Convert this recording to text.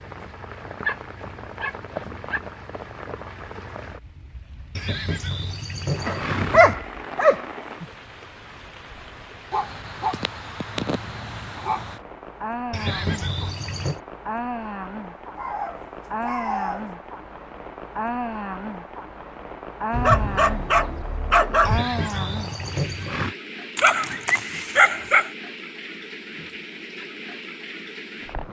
(no speech)